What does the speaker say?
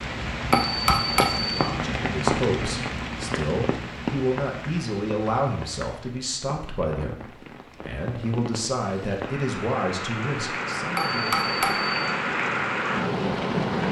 His hopes. Still, he will not easily allow himself to be stopped by them, and he will decide that it is wise to risk some